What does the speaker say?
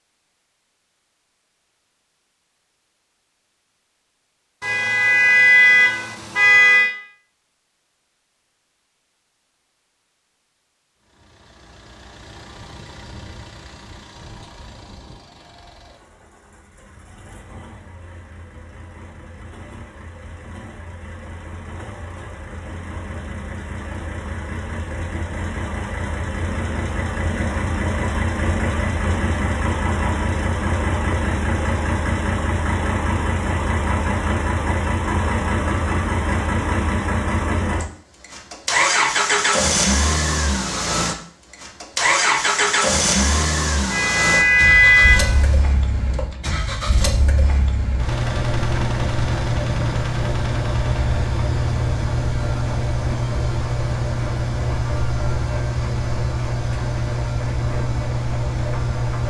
(no speech)